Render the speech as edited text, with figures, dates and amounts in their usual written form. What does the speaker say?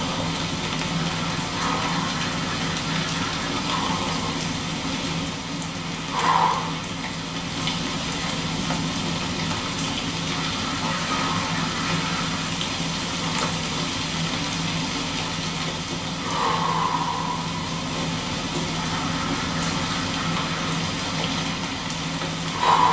(no speech)